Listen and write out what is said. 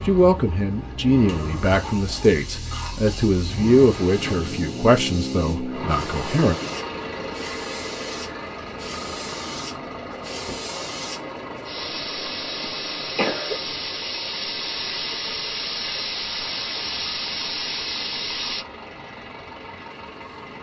She welcomed him genially back from the States, as to his view of which her few questions, though not coherent.